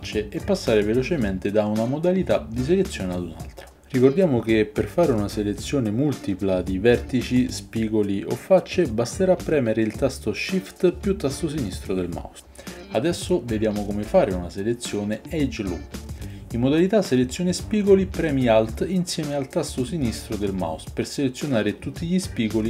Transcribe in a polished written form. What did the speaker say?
e passare velocemente da una modalità di selezione ad un'altra. Ricordiamo che per fare una selezione multipla di vertici, spigoli o facce basterà premere il tasto Shift più tasto sinistro del mouse. Adesso vediamo come fare una selezione Edge Loop. In modalità selezione spigoli premi Alt insieme al tasto sinistro del mouse per selezionare tutti gli spigoli